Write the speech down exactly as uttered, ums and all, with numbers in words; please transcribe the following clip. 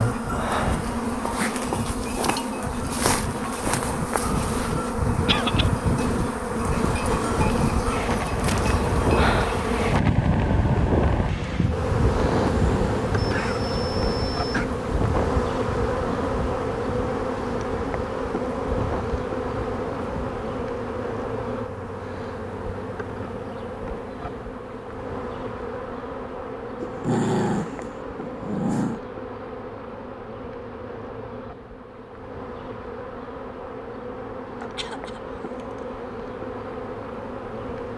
(no speech)